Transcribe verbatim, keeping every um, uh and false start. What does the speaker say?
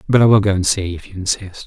but I will go and see if you insist.